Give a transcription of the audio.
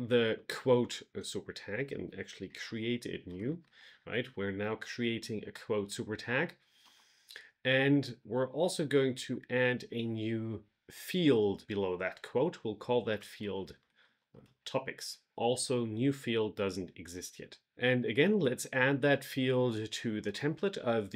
the quote super tag and actually create it new, right? We're now creating a quote super tag. And we're also going to add a new field below that quote. We'll call that field topics. Also, new field doesn't exist yet. And again, let's add that field to the template of